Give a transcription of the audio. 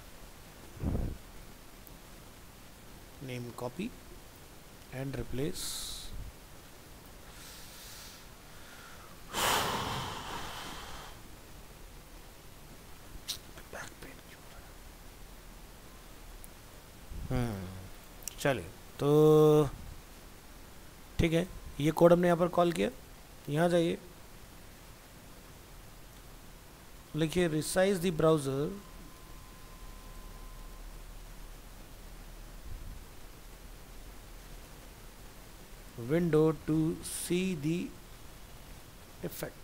name copy and replace back pain। चलिए तो ठीक है, ये कोड हमने यहाँ पर कॉल किया। यहाँ जाइए, लिखिए resize the browser window to see the effect।